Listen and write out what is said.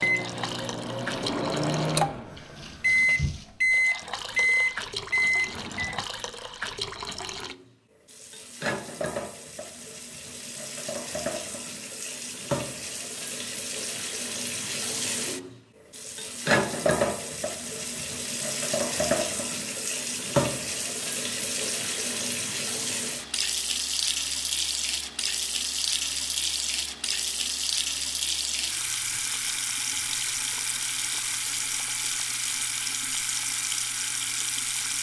(no speech)